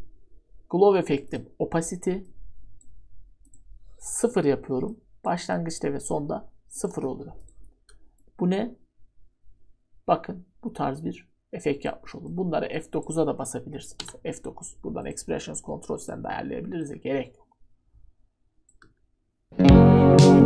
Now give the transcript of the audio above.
Glow efektim opacity 0 yapıyorum. Başlangıçta ve sonda 0 oluyor. Bu ne? Bakın bu tarz bir efekt yapmış oldum. Bunları F9'a da basabilirsiniz. F9. Buradan Expressions Control'den de ayarlayabiliriz ya, gerek yok.